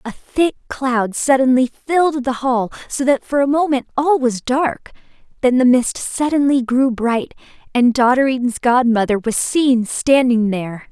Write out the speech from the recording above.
A thick cloud suddenly filled the hall so that for a moment all was dark. Then the mist suddenly grew bright, and Dotterine's godmother was seen standing there.